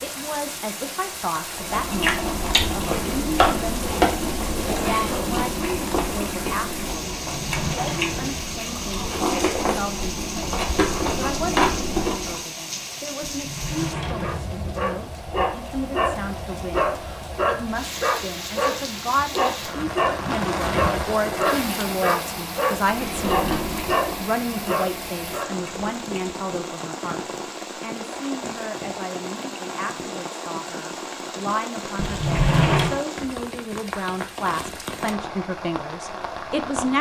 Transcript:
It was as if I thought at that moment of a beauty and that when I read the paper afterwards, a pleasant, unexplained thing felt into me. So I wasn't thinking over them. There was an extreme stillness in his note, and limited sound of the wind. It must have been as if a god had either defended them or atoned for loyalty, as I had seen her, running with a white face and with one hand held over her heart, and seeing her as I immediately afterwards saw her, lying upon her bed, with so familiar little brown clasp clenched in her fingers. It was